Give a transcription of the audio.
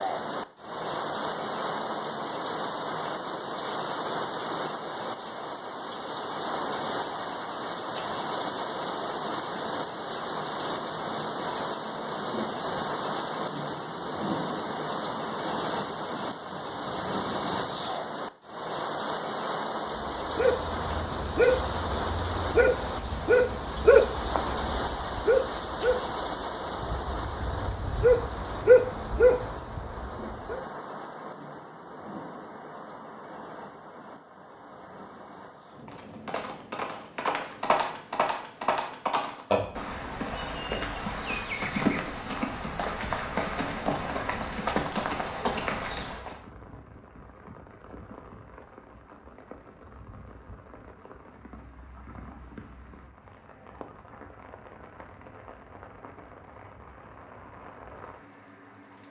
(no speech)